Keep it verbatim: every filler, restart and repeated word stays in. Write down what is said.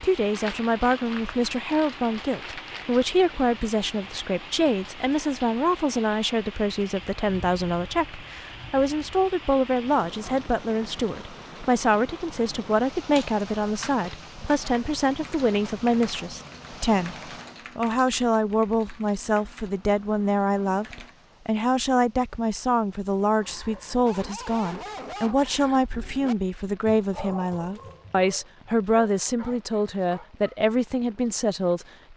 Two days after my bargain with Mister Harold von Gilt, in which he acquired possession of the scraped jades, and Missus Van Raffles and I shared the proceeds of the ten thousand dollar check, I was installed at Boulevard Lodge as head butler and steward, my salary to consist of what I could make out of it on the side, plus ten percent of the winnings of my mistress. Ten. Oh, how shall I warble myself for the dead one there I loved? And how shall I deck my song for the large sweet soul that is gone? And what shall my perfume be for the grave of him I love? Twice, her brother simply told her that everything had been settled,